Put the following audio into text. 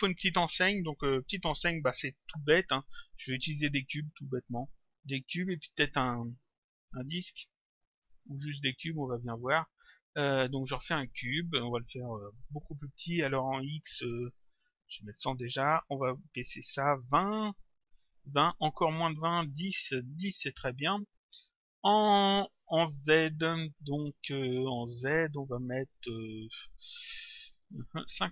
pour une petite enseigne. Donc petite enseigne, bah c'est tout bête, hein. Je vais utiliser des cubes tout bêtement. Des cubes et puis peut-être un disque. Ou juste des cubes, on va bien voir. Donc je refais un cube, on va le faire beaucoup plus petit. Alors en X, je vais mettre 100 déjà. On va baisser ça, 20, encore moins de 20, 10 c'est très bien. En Z, donc en Z, on va mettre 5